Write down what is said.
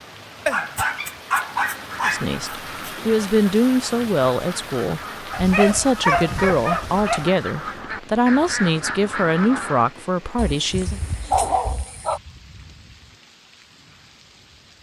Sneezed. He has been doing so well at school and been such a good girl altogether that I must needs give her a new frock for a party she is...